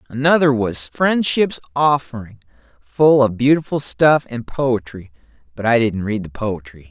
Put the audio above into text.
Another was Friendship's Offering, full of beautiful stuff and poetry, but I didn't read the poetry.